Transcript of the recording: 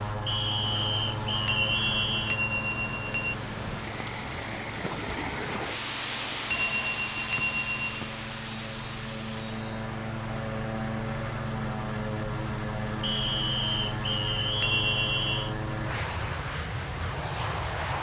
(no speech)